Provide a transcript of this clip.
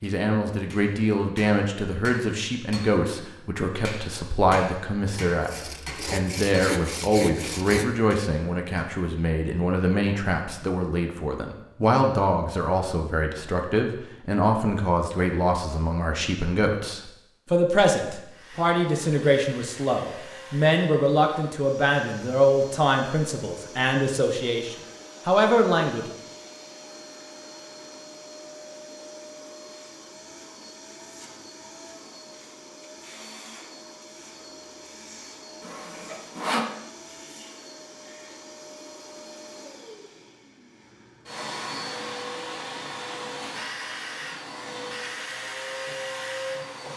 These animals did a great deal of damage to the herds of sheep and goats, which were kept to supply the commissariat. And there was always great rejoicing when a capture was made in one of the many traps that were laid for them. Wild dogs are also very destructive, and often cause great losses among our sheep and goats. For the present, party disintegration was slow. Men were reluctant to abandon their old-time principles and association, however languid.